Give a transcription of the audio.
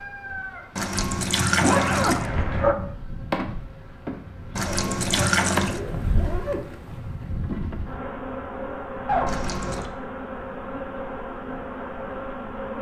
(no speech)